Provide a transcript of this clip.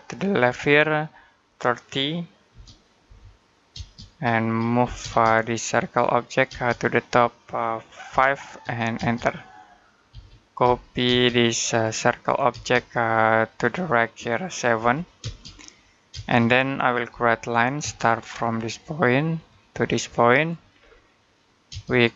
to the left here 30 and move the circle object to the top 5 and enter. Copy this circle object to the right here 7, and then I will create line start from this point to this point. We